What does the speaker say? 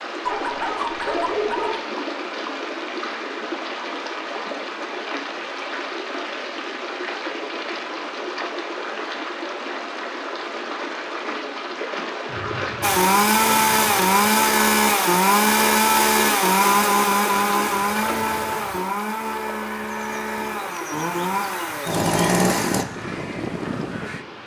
(no speech)